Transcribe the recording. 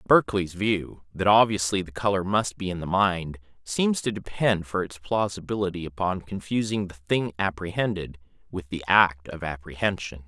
Berkeley's view, that obviously the color must be in the mind, seems to depend for its plausibility upon confusing the thing apprehended with the act of apprehension.